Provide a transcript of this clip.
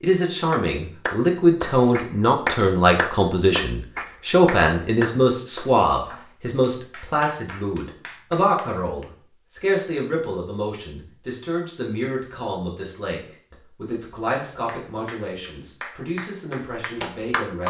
It is a charming, liquid-toned, nocturne-like composition. Chopin in his most suave, his most placid mood. A barcarolle. Scarcely a ripple of emotion disturbs the mirrored calm of this lake. With its kaleidoscopic modulations, produces an impression of vague unrest.